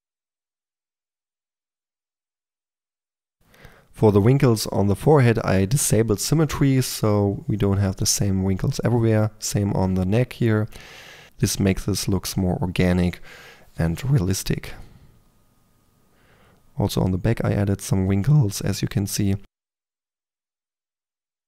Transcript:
For the wrinkles on the forehead, I disabled symmetry, so we don't have the same wrinkles everywhere. Same on the neck here. This makes this look more organic and realistic. Also on the back I added some wrinkles, as you can see.